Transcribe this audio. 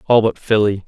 all but Philly.